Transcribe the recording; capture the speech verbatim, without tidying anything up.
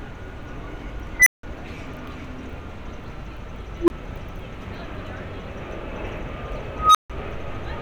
(no speech)